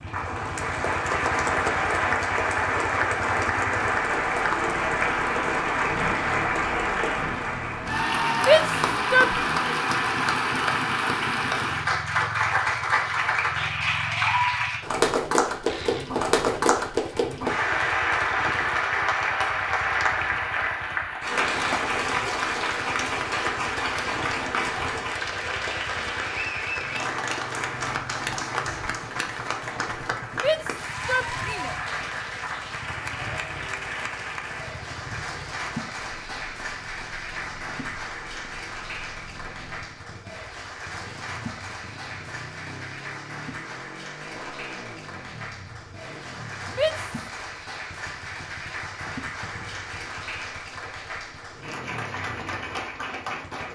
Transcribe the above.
(no speech)